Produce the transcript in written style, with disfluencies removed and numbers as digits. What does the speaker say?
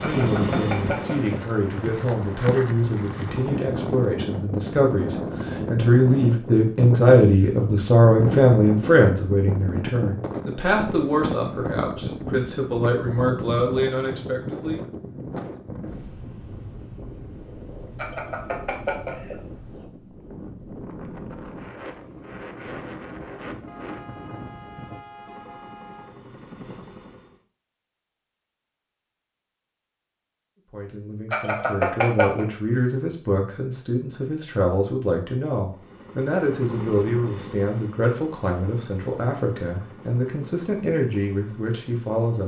He was gaining exceeding hurry to get home to tell the news of the continued explorations and discoveries, and to relieve the anxiety of the sorrowing family and friends awaiting their return. "The path to Warsaw, perhaps," Prince Hippolyte remarked loudly and unexpectedly. Point in Livingstone's character about which readers of his books and students of his travels would like to know, and that is his ability to withstand the dreadful climate of Central Africa and the consistent energy with which he follows up